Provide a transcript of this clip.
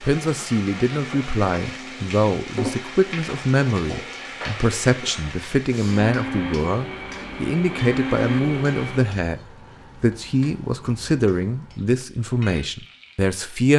Prince Vasily did not reply, though with the quickness of memory and perception befitting a man of the world, he indicated by a movement of the head that he was considering this information. "There's fear